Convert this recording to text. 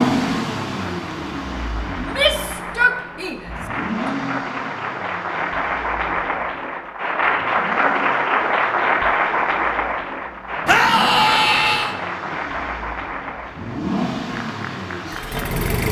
Mr. Penis.